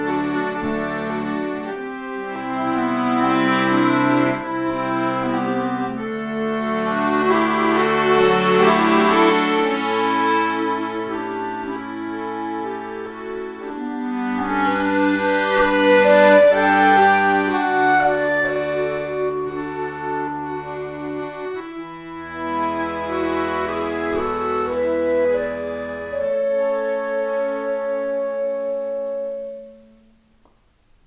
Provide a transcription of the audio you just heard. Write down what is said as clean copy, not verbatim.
(no speech)